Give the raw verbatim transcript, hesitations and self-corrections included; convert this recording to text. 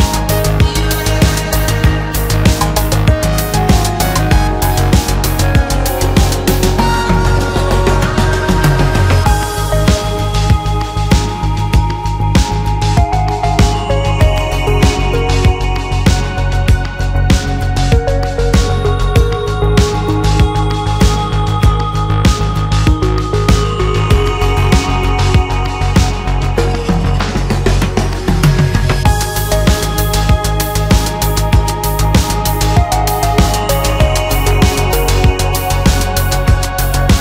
(no speech)